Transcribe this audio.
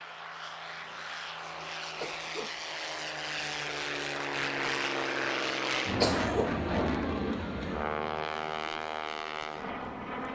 (no speech)